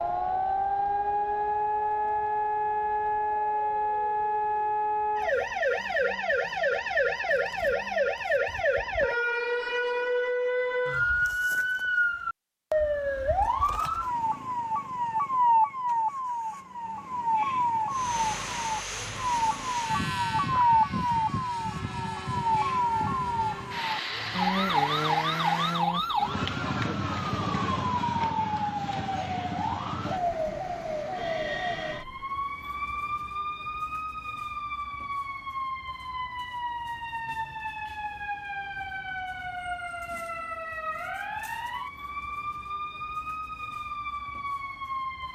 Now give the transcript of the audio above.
(no speech)